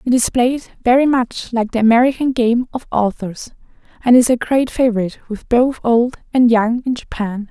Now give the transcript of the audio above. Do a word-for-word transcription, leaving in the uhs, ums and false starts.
It is played very much like the American game of authors, and is a great favorite with both old and young in Japan.